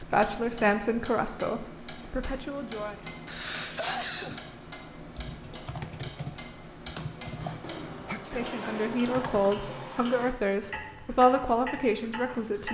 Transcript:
Bachelor Samson Carrasco. Perpetual joy. Patient under heat or cold, hunger or thirst, with all the qualifications requisite to